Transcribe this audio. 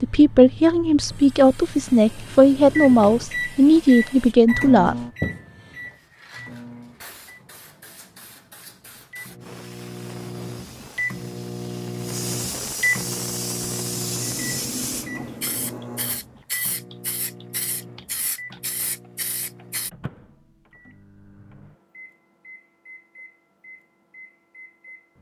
The people, hearing him speak out of his neck, for he had no mouth, immediately began to laugh.